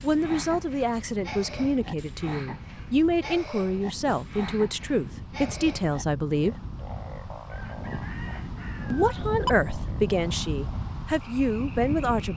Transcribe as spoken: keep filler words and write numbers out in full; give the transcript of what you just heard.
When the result of the accident was communicated to you, you made inquiry yourself into its truth, its details, I believe. What on earth, began she, have you been with Archibald